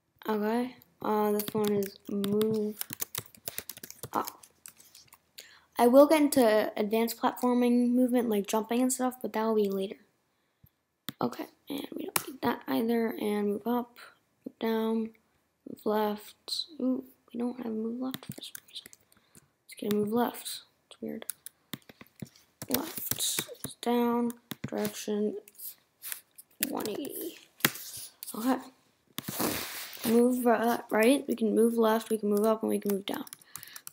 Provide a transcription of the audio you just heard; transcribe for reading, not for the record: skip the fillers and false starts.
Okay, the phone is move up. I will get into advanced platforming movement like jumping and stuff, but that will be later. Okay, and we don't need that either. And move up, move down, move left. Ooh, we don't have move left for some reason. Let's get a move left. It's weird. Left is down, direction 180. Okay. Move right, we can move left, we can move up, and we can move down.